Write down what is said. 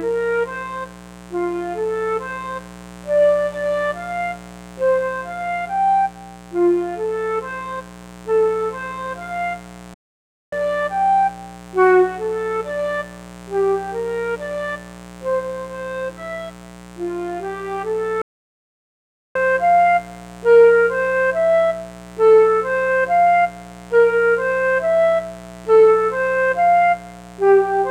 (no speech)